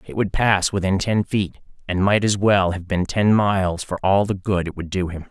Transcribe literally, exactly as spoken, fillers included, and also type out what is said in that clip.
It would pass within ten feet, and might as well have been ten miles for all the good it would do him.